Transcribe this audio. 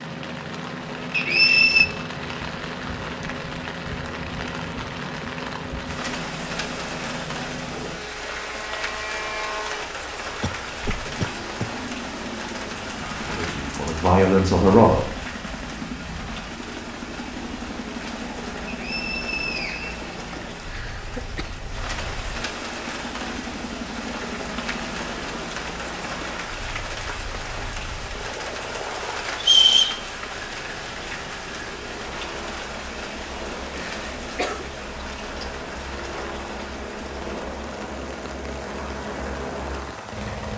For the violence of the robber.